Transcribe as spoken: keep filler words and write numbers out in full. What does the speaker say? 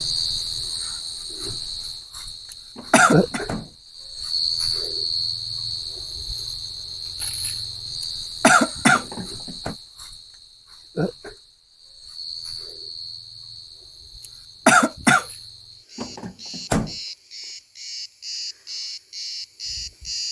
(no speech)